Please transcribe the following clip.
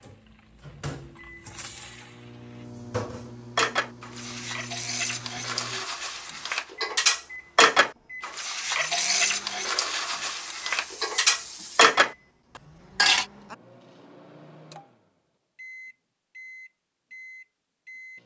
(no speech)